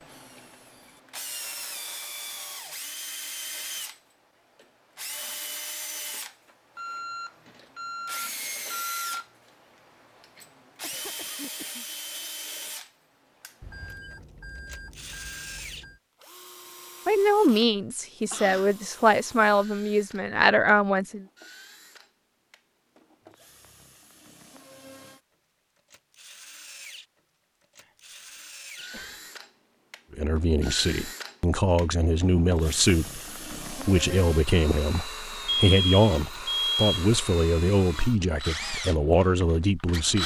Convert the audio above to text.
By no means, he said with a slight smile of amusement at her unwanted. Intervening city, Cogs in his new Miller suit, which ill became him. He had yawned, thought wistfully of the old pea jacket and the waters of the deep blue sea.